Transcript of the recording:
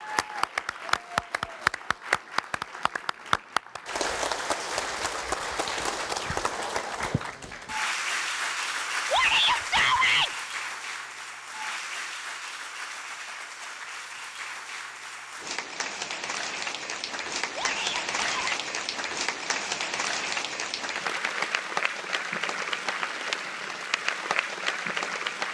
(no speech)